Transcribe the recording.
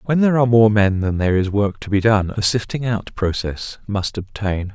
When there are more men than there is work to be done, a sifting out process must obtain.